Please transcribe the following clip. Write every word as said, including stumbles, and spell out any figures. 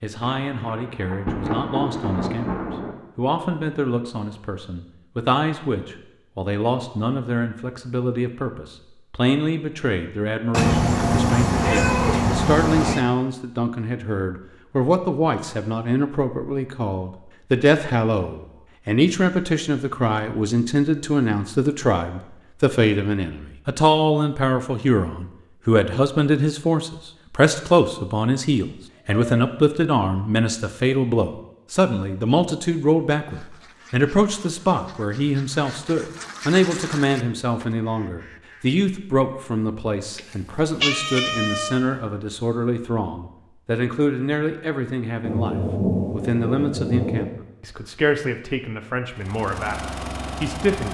His high and haughty carriage was not lost on the Scampers, who often bent their looks on his person, with eyes which, while they lost none of their inflexibility of purpose, plainly betrayed their admiration for the strength of character. The startling sounds that Duncan had heard were what the whites have not inappropriately called the death hallo, and each repetition of the cry was intended to announce to the tribe the fate of an enemy. A tall and powerful Huron, who had husbanded his forces, pressed close upon his heels, and with an uplifted arm menaced a fatal blow. Suddenly the multitude rolled backward, and approached the spot where he himself stood. Unable to command himself any longer, the youth broke from the place and presently stood in the center of a disorderly throng that included nearly everything having life within the limits of the encampment. He could scarcely have taken the Frenchman more aback. He stiffened